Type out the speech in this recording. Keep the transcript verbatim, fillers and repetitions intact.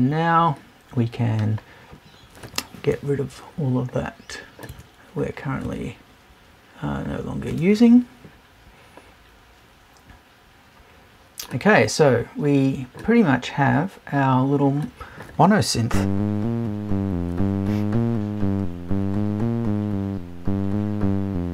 Now we can get rid of all of that we're currently uh, no longer using. Okay, so we pretty much have our little monosynth.